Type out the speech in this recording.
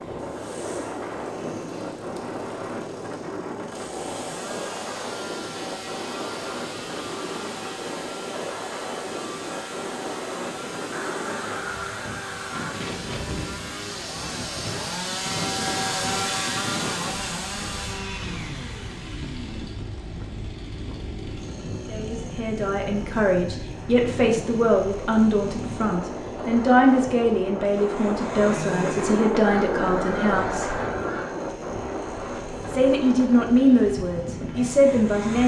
Hair dye and courage, yet faced the world with undaunted front, then dined as gaily in bailiff-haunted Belsize as he had dined at Carlton House. Say that you did not mean those words. You said them but in